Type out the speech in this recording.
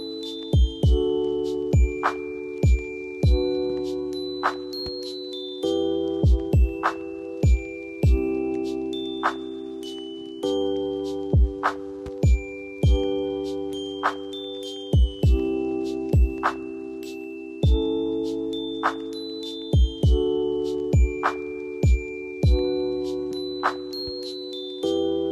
(no speech)